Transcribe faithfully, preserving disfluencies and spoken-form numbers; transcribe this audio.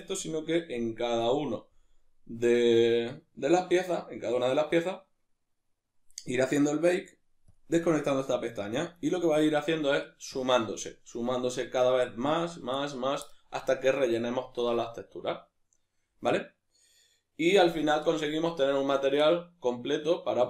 esto, sino que en cada uno de, de las piezas, en cada una de las piezas, ir haciendo el bake, desconectando esta pestaña, y lo que va a ir haciendo es sumándose, sumándose cada vez más, más, más, hasta que rellenemos todas las texturas, ¿vale? Y al final conseguimos tener un material completo para